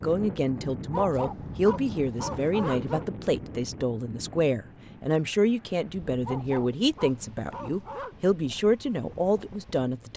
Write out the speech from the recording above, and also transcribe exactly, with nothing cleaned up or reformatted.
going again till tomorrow. He'll be here this very night about the plate they stole in the square, and I'm sure you can't do better than hear what he thinks about you. He'll be sure to know all that was done at the